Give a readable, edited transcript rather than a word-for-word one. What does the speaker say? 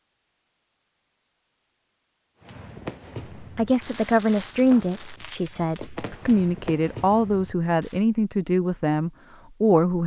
I guess that the governess dreamed it, she said. Excommunicated all those who had anything to do with them or who